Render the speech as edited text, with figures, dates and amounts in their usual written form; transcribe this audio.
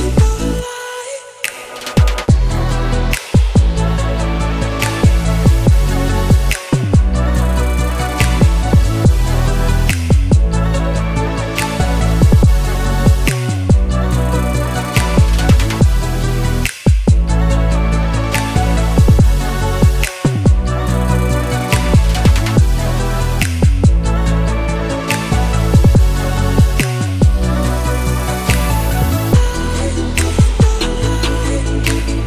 (no speech)